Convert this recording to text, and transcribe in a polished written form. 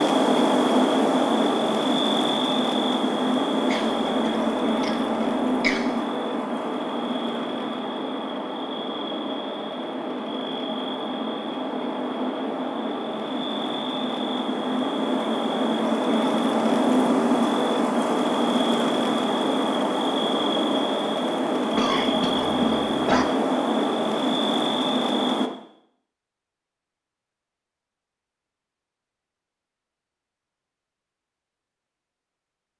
(no speech)